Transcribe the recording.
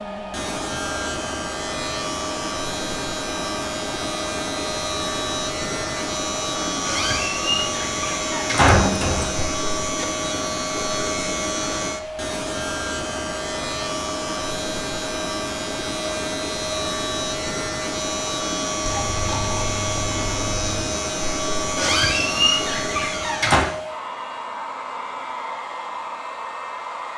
(no speech)